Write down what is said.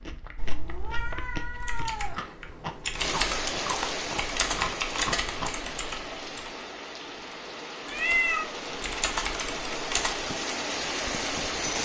(no speech)